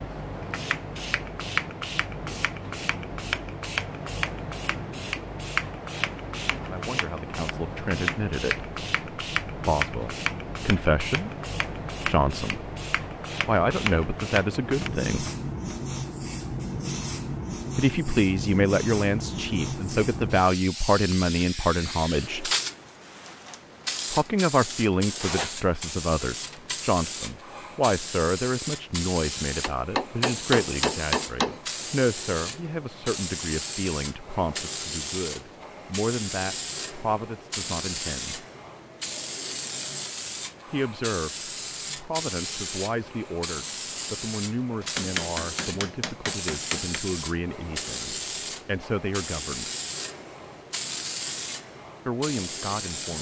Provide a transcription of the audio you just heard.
I wonder how the Council of Trent admitted it. Boswell. Confession? Johnson. Why, I don't know, but that is a good thing. But if you please, you may let your lands cheap, and so get the value part in money and part in homage. Talking of our feelings for the distresses of others. Johnson. Why, sir, there is much noise made about it, but it is greatly exaggerated. No, sir, we have a certain degree of feeling to prompt us to do good. More than that, Providence does not intend. He observed, Providence is wisely ordered, but the more numerous men are, the more difficult it is for them to agree in anything, and so they are governed. Sir William Scott informed